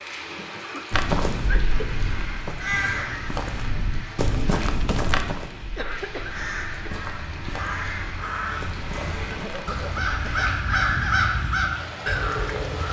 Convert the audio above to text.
(no speech)